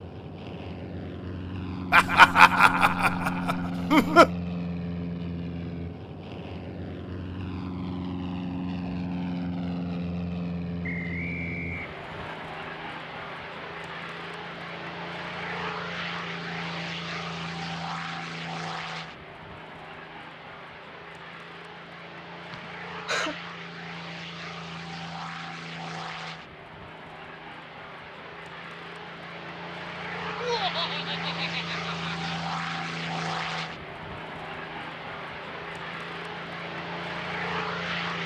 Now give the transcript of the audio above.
(no speech)